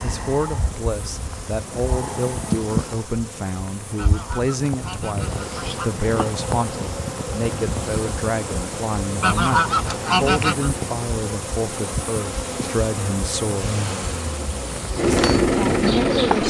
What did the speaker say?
His hoard of bliss, that old ill-doer open-found, who, blazing at twilight, the barrows haunted, naked foe dragon flying by night, folded in fire the folk of earth, dread him sore.